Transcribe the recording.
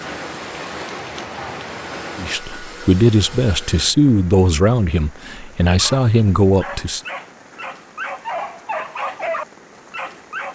who did his best to soothe those around him, and I saw him go up to